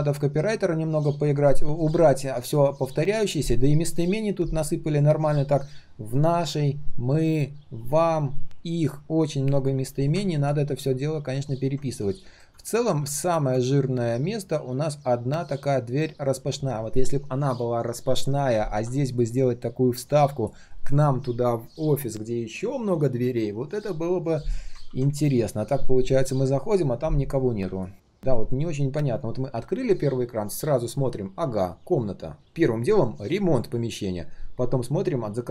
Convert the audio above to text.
надо в копирайтера немного поиграть, убрать все повторяющееся, да и местоимений тут насыпали нормально так. В нашей, мы, вам, их, очень много местоимений, надо это все дело, конечно, переписывать. В целом, самое жирное место у нас одна такая дверь распашная. Вот если бы она была распашная, а здесь бы сделать такую вставку к нам туда в офис, где еще много дверей, вот это было бы интересно. А так получается, мы заходим, а там никого нету. Да, вот не очень понятно. Вот мы открыли первый экран, сразу смотрим, ага, комната. Первым делом ремонт помещения. Потом смотрим,